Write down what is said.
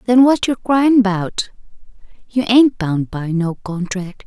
Then what you crying about? You ain't bound by no contract.